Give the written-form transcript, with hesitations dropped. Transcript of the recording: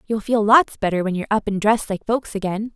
You'll feel lots better when you're up and dressed like folks again.